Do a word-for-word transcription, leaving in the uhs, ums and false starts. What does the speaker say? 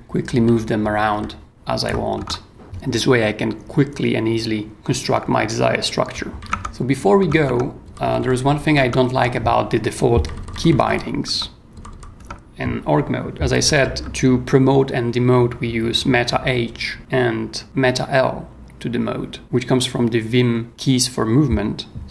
quickly move them around as I want. And this way I can quickly and easily construct my desired structure. So before we go, uh, there is one thing I don't like about the default key bindings in org mode. As I said, to promote and demote, we use meta H and meta L to demote, which comes from the Vim keys for movement.